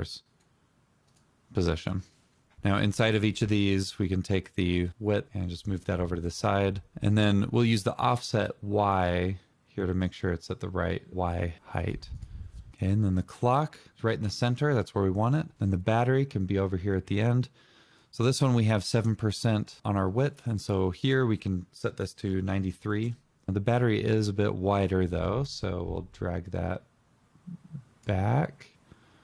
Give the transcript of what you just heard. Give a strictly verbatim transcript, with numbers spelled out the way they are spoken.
position. Now inside of each of these, we can take the width and just move that over to the side. And then we'll use the offset Y here to make sure it's at the right Y height. Okay, and then the clock is right in the center. That's where we want it. And the battery can be over here at the end. So this one we have seven percent on our width. And so here we can set this to ninety-three. Now the battery is a bit wider though, so we'll drag that back.